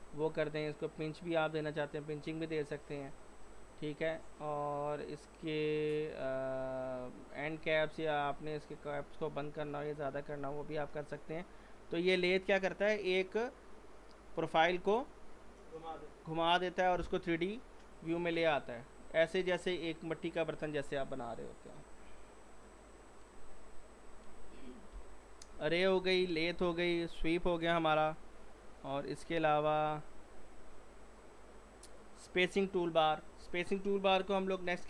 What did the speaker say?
वो कर दें। इसको पिंच भी आप देना चाहते हैं पिंचिंग भी दे सकते हैं, ठीक है। और इसके एंड कैप्स या आपने इसके कैप्स को बंद करना हो या ज़्यादा करना हो वो भी आप कर सकते हैं। तो ये लेथ क्या करता है, एक प्रोफाइल को घुमा देता है और उसको 3D व्यू में ले आता है, ऐसे जैसे एक मिट्टी का बर्तन जैसे आप बना रहे होते हैं। अरे हो गई, लेथ हो गई, स्वीप हो गया हमारा। और इसके अलावा स्पेसिंग टूल बार को हम लोग नेक्स्ट